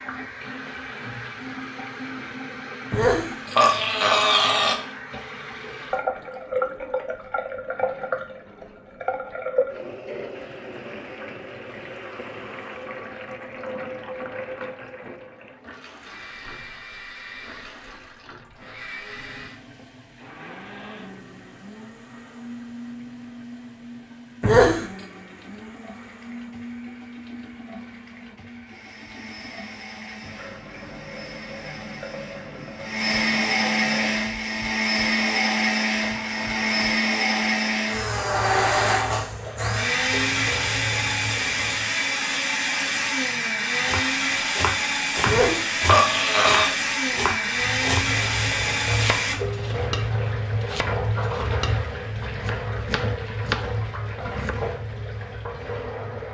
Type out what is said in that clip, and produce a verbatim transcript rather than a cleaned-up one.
(no speech)